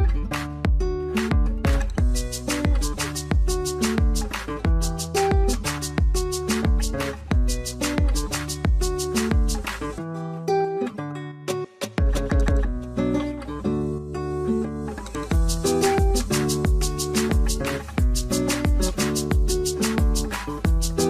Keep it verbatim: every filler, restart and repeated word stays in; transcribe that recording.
(no speech)